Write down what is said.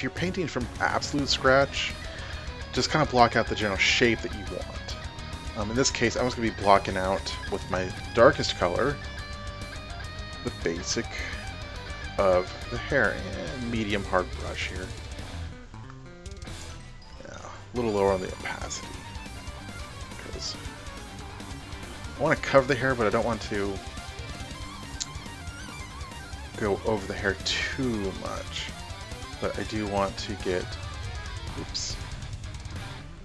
If you're painting from absolute scratch, just kind of block out the general shape that you want. In this case, I'm just going to be blocking out with my darkest color the basic of the hair, and medium hard brush here. Yeah, a little lower on the opacity, because I want to cover the hair, but I don't want to go over the hair too much. But I do want to get, oops,